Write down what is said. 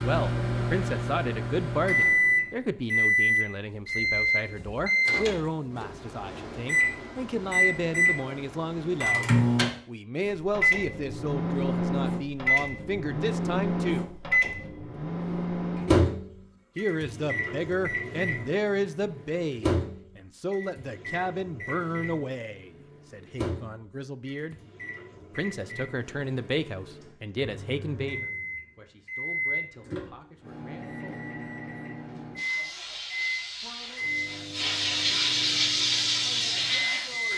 Well, the princess thought it a good bargain. There could be no danger in letting him sleep outside her door. We're our own masters, I should think, and can lie abed in the morning as long as we like. We may as well see if this old girl has not been long-fingered this time, too. Here is the beggar, and there is the babe, and so let the cabin burn away, said Hake von Grizzlebeard. Princess took her turn in the bakehouse, and did as Haken bade her, where she stole bread till her pockets were crammed full.